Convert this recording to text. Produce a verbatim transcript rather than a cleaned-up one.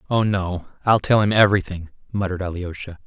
"Oh no, I'll tell him everything," muttered Alyosha.